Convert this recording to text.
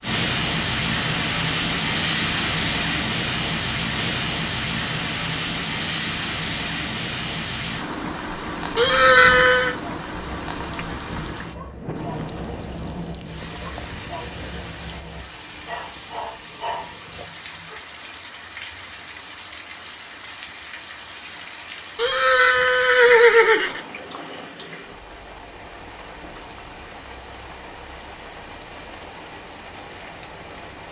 (no speech)